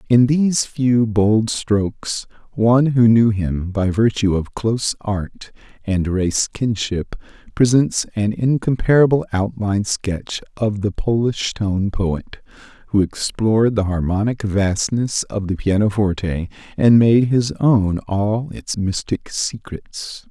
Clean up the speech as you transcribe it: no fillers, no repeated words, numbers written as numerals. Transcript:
In these few bold strokes, one who knew him by virtue of close art and race kinship presents an incomparable outline sketch of the Polish tone poet, who explored the harmonic vastness of the pianoforte and made his own all its mystic secrets.